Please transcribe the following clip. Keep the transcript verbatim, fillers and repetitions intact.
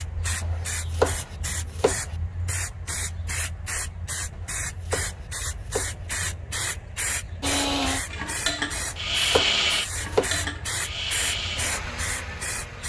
(no speech)